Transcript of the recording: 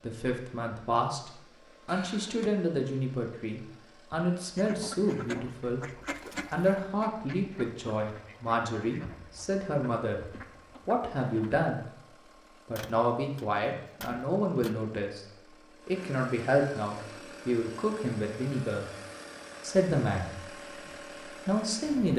The 5th month passed, and she stood under the juniper tree, and it smelled so beautiful, and her heart leaped with joy. "Marjorie," said her mother, "what have you done? But now be quiet, and no one will notice. It cannot be helped now. We will cook him with vinegar," said the man. "Now sing me